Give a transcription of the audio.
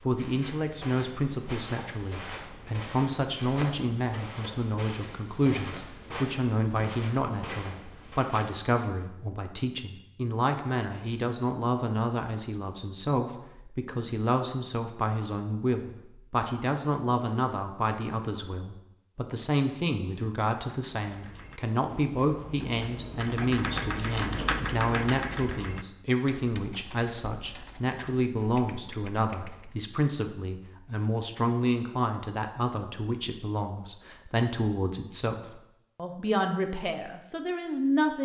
For the intellect knows principles naturally, and from such knowledge in man comes the knowledge of conclusions, which are known by him not naturally, but by discovery or by teaching. In like manner he does not love another as he loves himself, because he loves himself by his own will, but he does not love another by the other's will. But the same thing with regard to the same cannot be both the end and a means to the end. Now in natural things, everything which, as such, naturally belongs to another is principally and more strongly inclined to that other to which it belongs than towards itself. Beyond repair. So there is nothing